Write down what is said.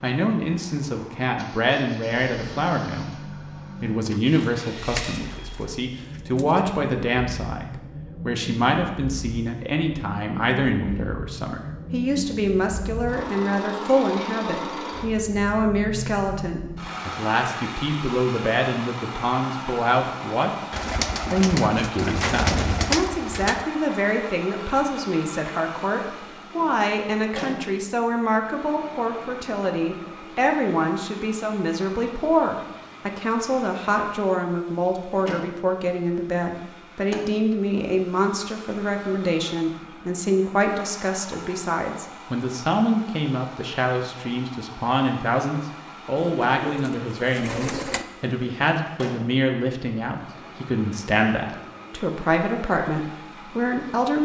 I know an instance of a cat bred and reared at a flour mill. It was a universal custom with this pussy to watch by the dam side, where she might have been seen at any time, either in winter or summer. He used to be muscular and rather full in habit. He is now a mere skeleton. At last you peep below the bed and with the tongs pull out what? Only one of Gilly's sound. That's exactly the very thing that puzzles me, said Harcourt. Why, in a country so remarkable for fertility, everyone should be so miserably poor? I counseled a hot jorum of mulled porter before getting into bed, but he deemed me a monster for the recommendation, and seemed quite disgusted besides. When the salmon came up the shallow streams to spawn in thousands, all waggling under his very nose, and to be had for the mere lifting out, he couldn't stand that. To a private apartment, where an elderly